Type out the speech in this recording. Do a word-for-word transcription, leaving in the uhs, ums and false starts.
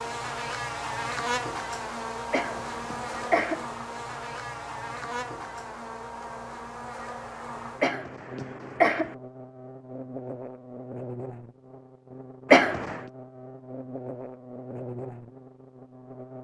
(no speech)